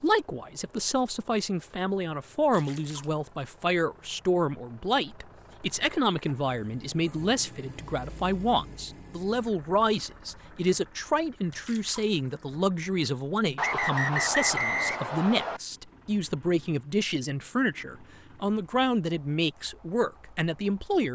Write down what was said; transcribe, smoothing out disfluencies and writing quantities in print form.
Likewise, if the self-sufficing family on a farm loses wealth by fire, or storm, or blight, its economic environment is made less fitted to gratify wants. The level rises. It is a trite and true saying that the luxuries of one age become the necessities of the next. Use the breaking of dishes and furniture on the ground that it makes work, and that the employer